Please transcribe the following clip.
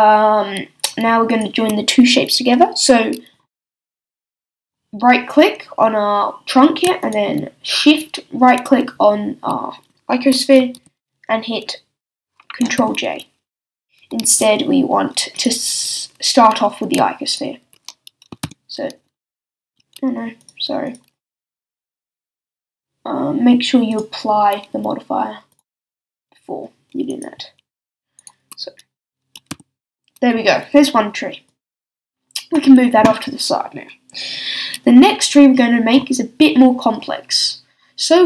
Now we're going to join the two shapes together. So right click on our trunk here, and then shift right click on our icosphere and hit Ctrl J. Instead we want to start off with the icosphere. So, make sure you apply the modifier before you do that. So, there we go, there's one tree. We can move that off to the side now. The next tree we're going to make is a bit more complex. So